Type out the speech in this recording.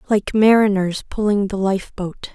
like mariners pulling the lifeboat.